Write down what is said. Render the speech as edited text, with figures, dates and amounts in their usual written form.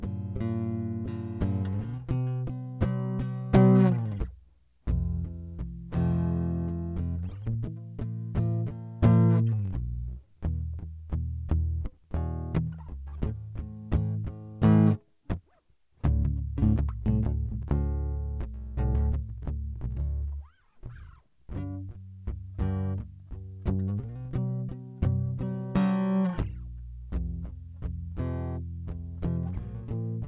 (no speech)